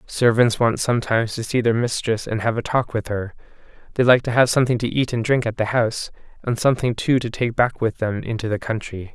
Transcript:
Servants want sometimes to see their mistress and have a talk with her. They like to have something to eat and drink at the house, and something too to take back with them into the country.